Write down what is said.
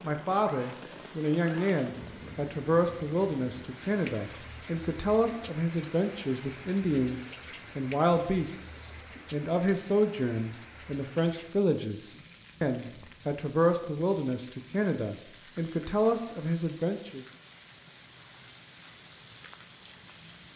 My father, when a young man, had traversed the wilderness to Canada, and could tell us of his adventures with Indians and wild beasts, and of his sojourn in the French villages. Had traversed the wilderness to Canada, and could tell us of his adventures.